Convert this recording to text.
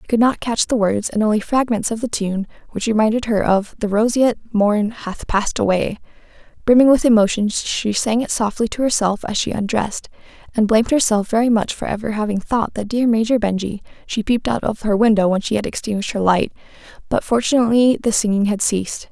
He could not catch the words and only fragments of the tune, which reminded her of "The roseate morn hath passed away." Brimming with emotion, she sang it softly to herself as she undressed, and blamed herself very much for ever having thought that dear Major Benjy. She peeped out of her window when she had extinguished her light, but fortunately the singing had ceased.